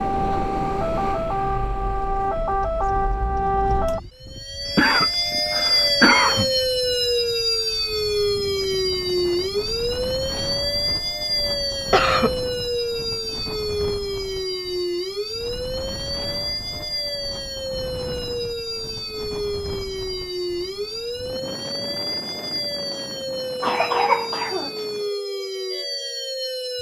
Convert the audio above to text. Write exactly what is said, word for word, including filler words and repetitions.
(no speech)